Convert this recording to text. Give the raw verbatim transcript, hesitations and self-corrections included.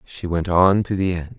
She went on to the end.